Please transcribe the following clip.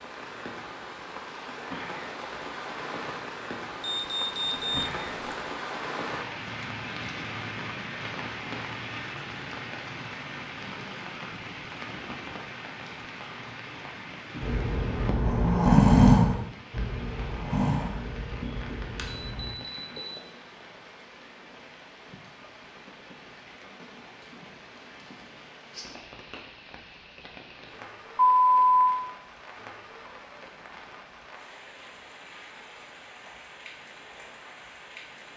(no speech)